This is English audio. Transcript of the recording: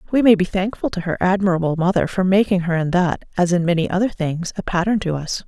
We may be thankful to her admirable mother for making her in that, as in many other things, a pattern to us.